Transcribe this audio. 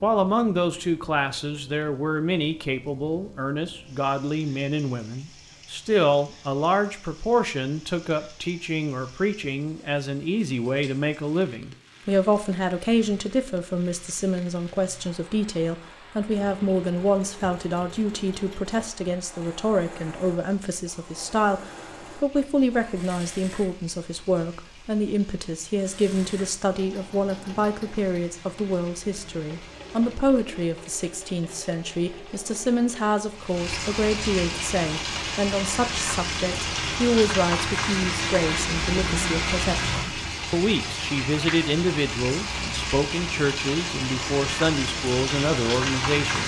While among those two classes there were many capable, earnest, godly men and women, still a large proportion took up teaching or preaching as an easy way to make a living. We have often had occasion to differ from Mr. Symonds on questions of detail, and we have more than once felt it our duty to protest against the rhetoric and overemphasis of his style, but we fully recognize the importance of his work and the impetus he has given to the study of one of the vital periods of the world's history. On the poetry of the 16th century, Mr. Symonds has, of course, a great deal to say, and on such subjects he always writes with ease, grace, and delicacy of perception. For weeks she visited individuals and spoke in churches and before Sunday schools and other organizations.